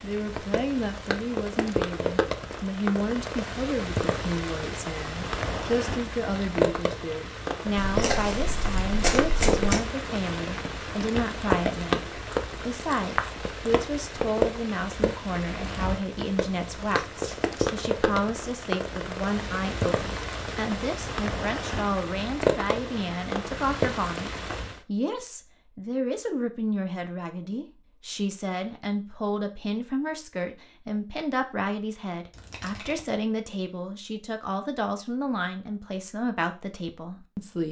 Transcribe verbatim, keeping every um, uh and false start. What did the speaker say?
They were praying that Freddy was invaded, and that he wanted to be covered with the clean white sand, just as the other beavers did. Now, by this time, Boots was one of the family, and did not cry at night. Besides, Boots was told of the mouse in the corner and how it had eaten Jeanette's wax, so she promised to sleep with one eye open. At this, the French doll ran to Raggedy Ann and took off her bonnet. "Yes, there is a rip in your head, Raggedy," she said, and pulled a pin from her skirt and pinned up Raggedy's head. After setting the table, she took all the dolls from the line and placed them about the table. Sleep.